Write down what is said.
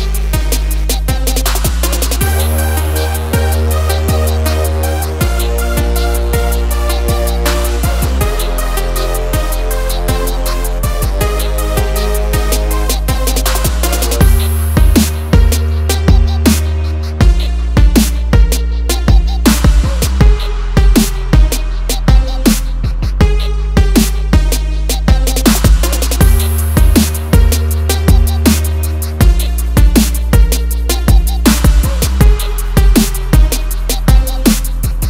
(no speech)